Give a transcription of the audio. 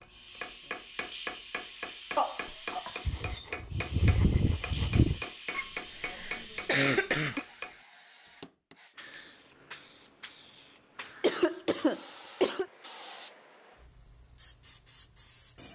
(no speech)